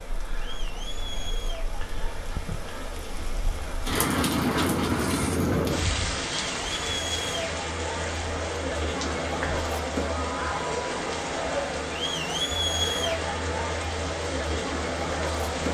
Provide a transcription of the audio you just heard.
(no speech)